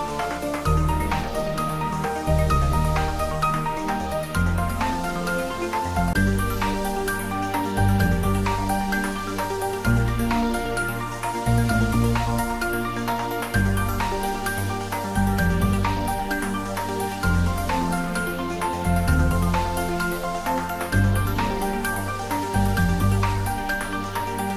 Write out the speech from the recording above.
(no speech)